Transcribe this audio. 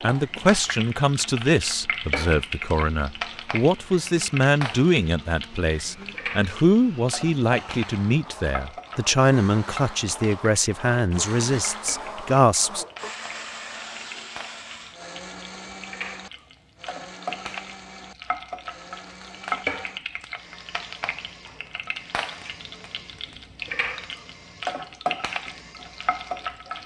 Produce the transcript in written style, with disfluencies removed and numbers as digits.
"And the question comes to this," observed the coroner. "What was this man doing at that place, and who was he likely to meet there?" The Chinaman clutches the aggressive hands, resists, gasps.